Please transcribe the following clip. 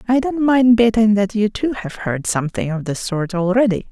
I don't mind betting that you too have heard something of the sort already.